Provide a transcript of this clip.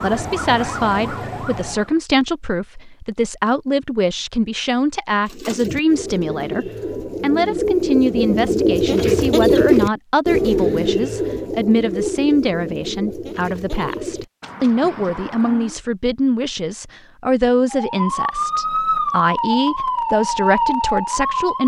Let us be satisfied with the circumstantial proof that this outlived wish can be shown to act as a dream stimulator, and let us continue the investigation to see whether or not other evil wishes admit of the same derivation out of the past. Noteworthy among these forbidden wishes are those of incest, i.e., those directed towards sexual